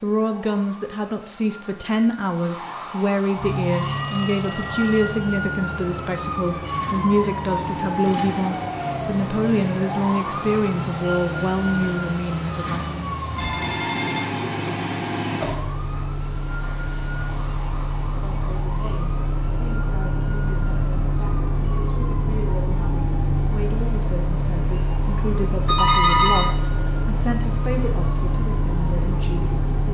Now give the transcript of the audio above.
The roar of guns that had not ceased for 10 hours wearied the ear and gave a peculiar significance to the spectacle, as music does to tableaux vivants, but Napoleon with his long experience of war well knew the meaning of the battle. Seeing the crowds of wounded men along the front, he saw that Villeroy behind weighed all the circumstances, concluded that the battle was lost, and sent his favourite officer to the commander-in-chief,